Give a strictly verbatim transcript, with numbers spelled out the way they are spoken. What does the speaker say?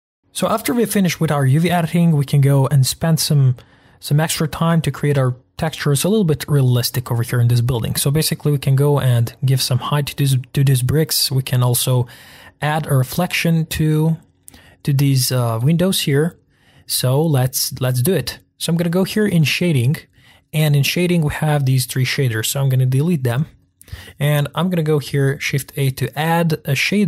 So after we finish with our U V editing, we can go and spend some, some extra time to create our textures a little bit realistic over here in this building. So basically we can go and give some height to this, to these bricks. We can also add a reflection to, to these uh, windows here. So let's, let's do it. So I'm going to go here in shading, and in shading we have these three shaders. So I'm going to delete them, and I'm going to go here, Shift A to add a shader.